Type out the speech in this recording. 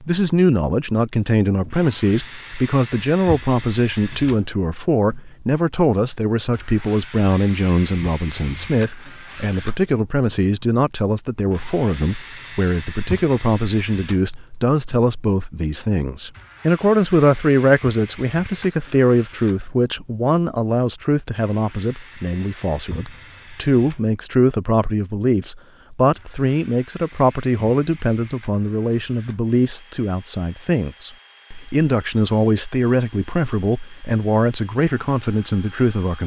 This is new knowledge not contained in our premises, because the general proposition 2 and 2 are 4 never told us there were such people as Brown and Jones and Robinson and Smith, and the particular premises do not tell us that there were 4 of them, whereas the particular proposition deduced does tell us both these things. In accordance with our 3 requisites, we have to seek a theory of truth which 1. Allows truth to have an opposite, namely falsehood, 2. Makes truth a property of beliefs, but 3. Makes it a property wholly dependent upon the relation of the beliefs to outside things. Induction is always theoretically preferable and warrants a greater confidence in the truth of our